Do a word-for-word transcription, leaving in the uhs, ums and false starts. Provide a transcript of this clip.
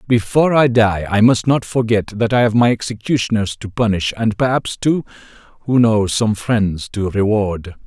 Before I die, I must not forget that I have my executioners to punish, and perhaps, too, who knows, some friends to reward.